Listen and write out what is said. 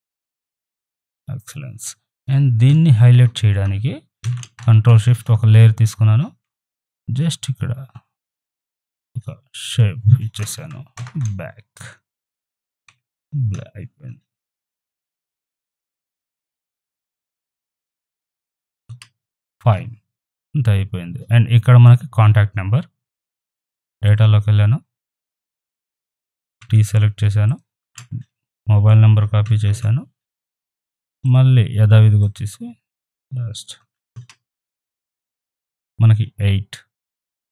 Excellence. And దీన్ని highlight చేయడానికి control shift ఒక లేయర్ తీసుకున్నాను, జస్ట్ ఇక్కడ ఒక షేప్ ఇచ్చేసాను, బ్యాక్ అయిపోయింది. ఫైన్, ఇంత అయిపోయింది. అండ్ ఇక్కడ మనకి కాంటాక్ట్ నెంబర్, డేటాలోకి వెళ్ళాను, సెలెక్ట్ చేశాను, మొబైల్ నెంబర్ కాపీ చేశాను, మళ్ళీ యథావిధిగా వచ్చేసి లాస్ట్ మనకి 8